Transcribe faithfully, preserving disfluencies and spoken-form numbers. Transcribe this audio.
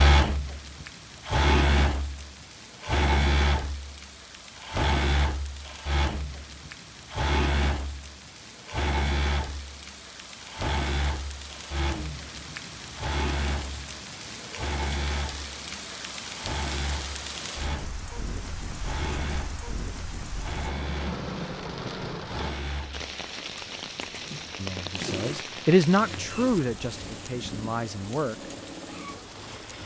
It is not true that justification lies in work.